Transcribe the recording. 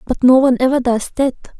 But no one ever does that.